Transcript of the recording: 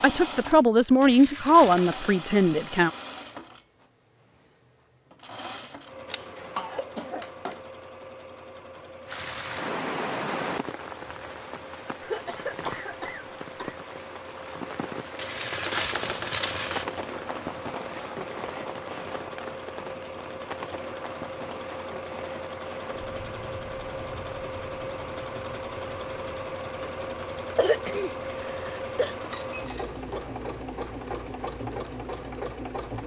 I took the trouble this morning to call on the pretended count.